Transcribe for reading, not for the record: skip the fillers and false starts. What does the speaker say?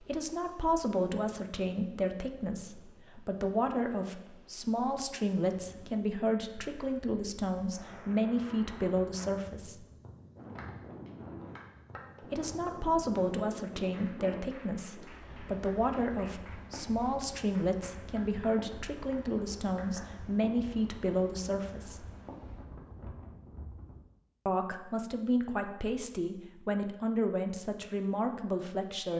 It is not possible to ascertain their thickness, but the water of small streamlets can be heard trickling through the stones many feet below the surface. It is not possible to ascertain their thickness, but the water of small streamlets can be heard trickling through the stones many feet below the surface. The rock must have been quite pasty when it underwent such remarkable flexure.